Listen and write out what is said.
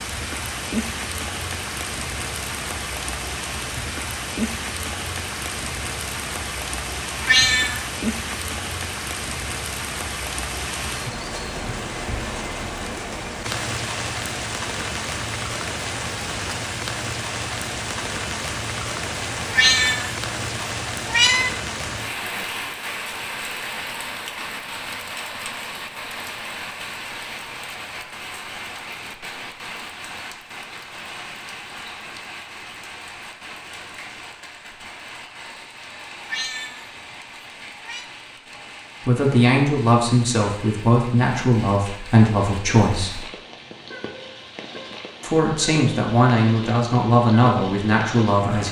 Whether the angel loves himself with both natural love and love of choice. For it seems that one angel does not love another with natural love as